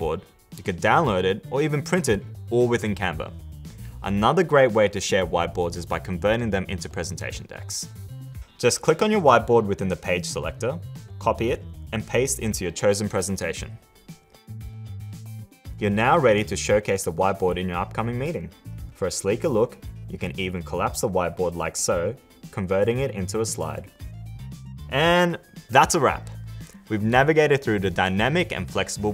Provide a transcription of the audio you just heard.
board, you can download it or even print it all within Canva. Another great way to share whiteboards is by converting them into presentation decks. Just click on your whiteboard within the page selector, copy it, and paste into your chosen presentation. You're now ready to showcase the whiteboard in your upcoming meeting. For a sleeker look, you can even collapse the whiteboard like so, converting it into a slide. And that's a wrap. We've navigated through the dynamic and flexible